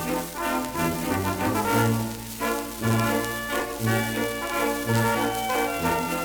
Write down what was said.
(no speech)